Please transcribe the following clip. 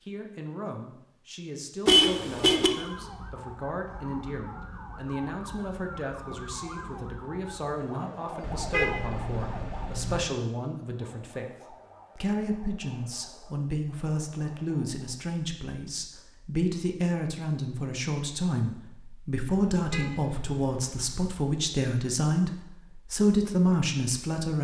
Here in Rome, she is still spoken of in terms of regard and endearment, and the announcement of her death was received with a degree of sorrow not often bestowed upon a foreigner, especially one of a different faith. Carrier pigeons, on being first let loose in a strange place, beat the air at random for a short time, before darting off towards the spot for which they are designed. So did the Marchioness flutter